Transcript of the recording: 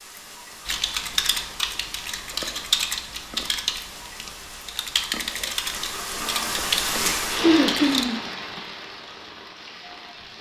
(no speech)